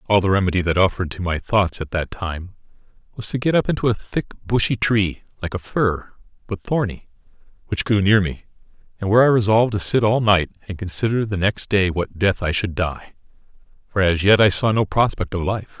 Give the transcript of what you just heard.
All the remedy that offered to my thoughts at that time was to get up into a thick, bushy tree, like a fir, but thorny, which grew near me, and where I resolved to sit all night and consider the next day what death I should die, for as yet I saw no prospect of life.